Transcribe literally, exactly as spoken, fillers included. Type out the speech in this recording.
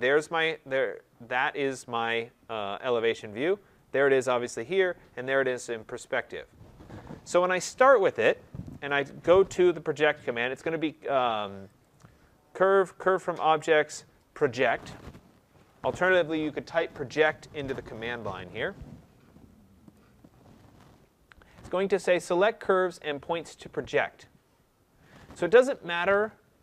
there's my, there, that is my uh, elevation view. There it is obviously here, and there it is in perspective. So when I start with it, and I go to the project command, it's going to be um, curve, curve from objects, project. Alternatively, you could type project into the command line here. It's going to say select curves and points to project. So it doesn't matter